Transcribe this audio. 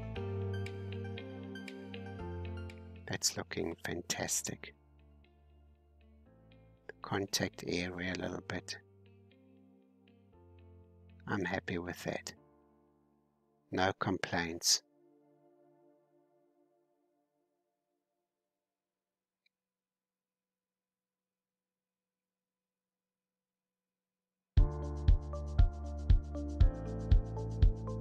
That's looking fantastic. The contact area a little bit. I'm happy with that. No complaints.